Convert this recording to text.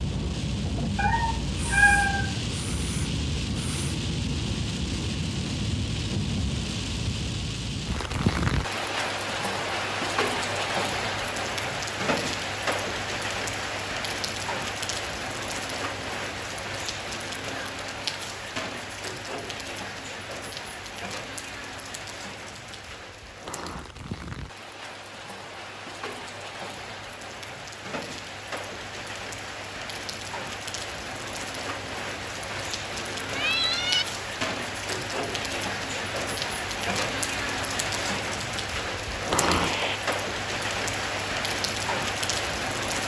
(no speech)